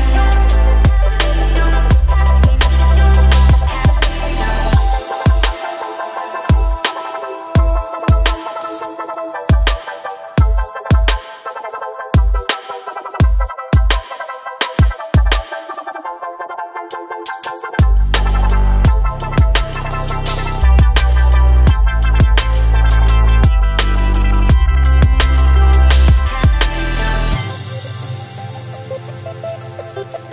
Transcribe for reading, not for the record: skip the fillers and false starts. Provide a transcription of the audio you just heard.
(no speech)